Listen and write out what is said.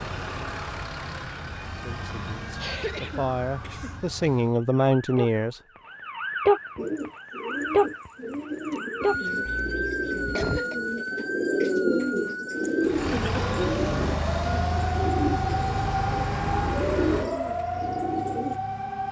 The trees, the fire, the singing of the mountaineers.